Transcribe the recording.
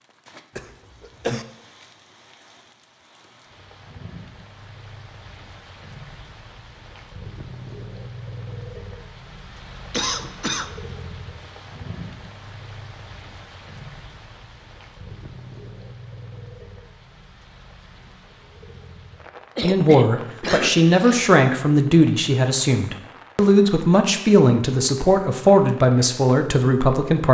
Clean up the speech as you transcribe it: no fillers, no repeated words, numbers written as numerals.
and bore, but she never shrank from the duty she had assumed. Alludes with much feeling to the support afforded by Miss Fuller to the Republican Party.